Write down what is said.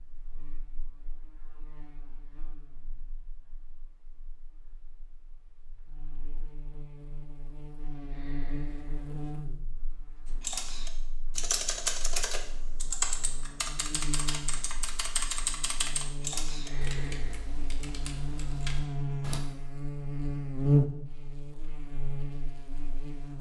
(no speech)